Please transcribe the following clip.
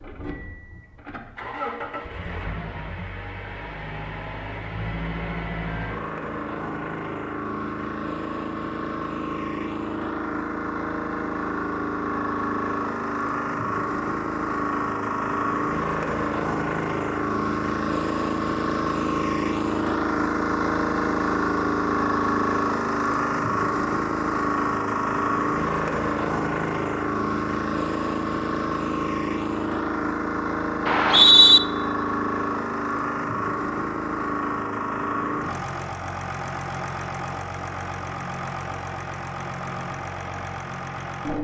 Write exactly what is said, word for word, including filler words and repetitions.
(no speech)